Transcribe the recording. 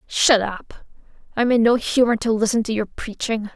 Shut up. I'm in no humor to listen to your preaching.